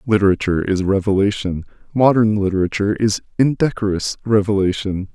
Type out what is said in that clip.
literature is revelation. Modern literature is indecorous revelation.